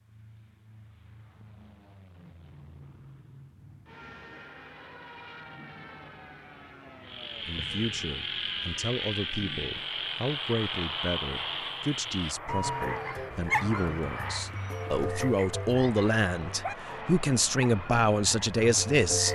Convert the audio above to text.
In the future, and tell other people how greatly better good deeds prosper than evil works. Oh, throughout all the land, who can string a bow on such a day as this?